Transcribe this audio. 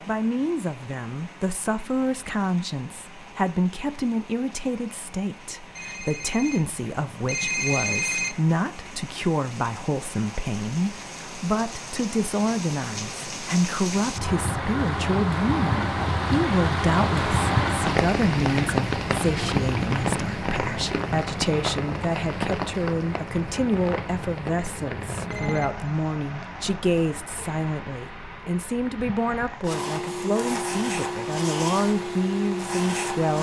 By means of them, the sufferer's conscience had been kept in an irritated state, the tendency of which was not to cure by wholesome pain, but to disorganize and corrupt his spiritual being. He will doubtless seek other means of satiating his dark passion, agitation that had kept her in a continual effervescence throughout the morning. She gazed silently and seemed to be borne upward like a floating seabird on the long heaves and swells